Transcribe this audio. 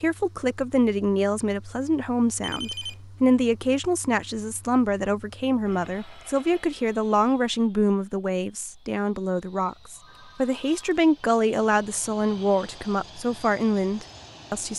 careful click of the knitting needles made a pleasant home sound, and in the occasional snatches of slumber that overcame her mother, Sylvia could hear the long rushing boom of the waves down below the rocks. For the Haysterbank Gully allowed the sullen roar to come up so far inland, else to